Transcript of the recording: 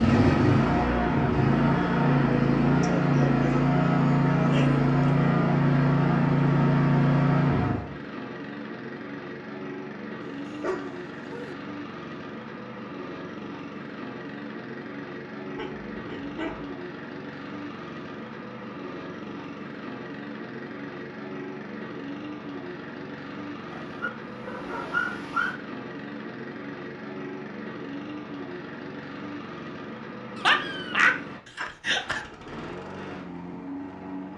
(no speech)